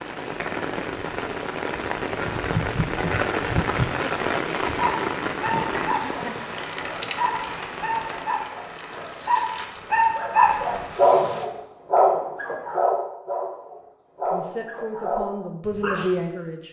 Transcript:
We set forth upon the bosom of the anchorage.